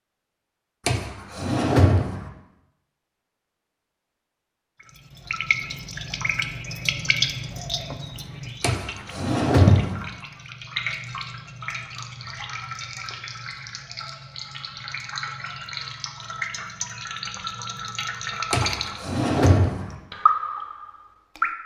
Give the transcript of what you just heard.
(no speech)